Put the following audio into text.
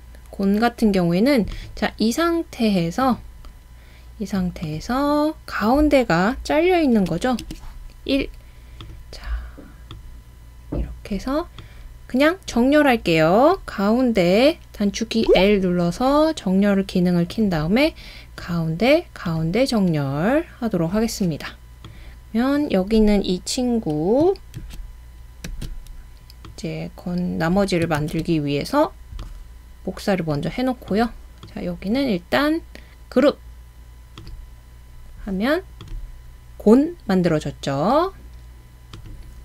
곤 같은 경우에는 자, 이 상태에서 가운데가 잘려 있는 거죠. 1. 자, 이렇게 해서 그냥 정렬할게요. 가운데 단축키 L 눌러서 정렬 기능을 킨 다음에 가운데 정렬 하도록 하겠습니다. 그러면 여기 있는 이 친구 이제 나머지를 만들기 위해서 복사를 먼저 해놓고요. 자, 여기는 일단 그룹 하면 곤 만들어졌죠.